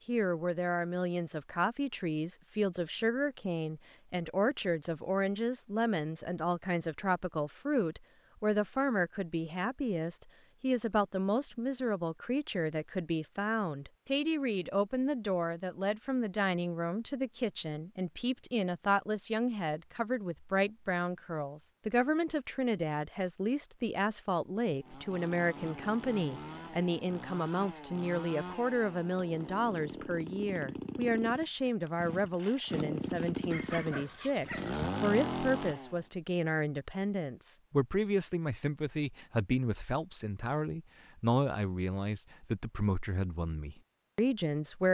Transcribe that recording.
Here, where there are millions of coffee trees, fields of sugar cane, and orchards of oranges, lemons, and all kinds of tropical fruit, where the farmer could be happiest, he is about the most miserable creature that could be found. Sadie Reed opened the door that led from the dining room to the kitchen and peeped in a thoughtless young head covered with bright brown curls. The government of Trinidad has leased the Asphalt Lake to an American company, and the income amounts to nearly $250,000 per year. We are not ashamed of our revolution in 1776, for its purpose was to gain our independence. Where previously my sympathy had been with Phelps entirely, now I realized that the promoter had won me. Regions where